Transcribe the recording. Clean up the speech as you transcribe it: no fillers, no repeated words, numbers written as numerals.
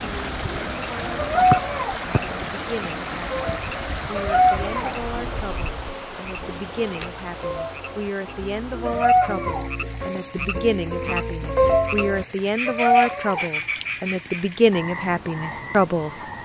At the beginning of happiness. We are at the end of all our troubles, and at the beginning of happiness. We are at the end of all our troubles, and at the beginning of happiness. We are at the end of all our troubles, and at the beginning of happiness. Troubles.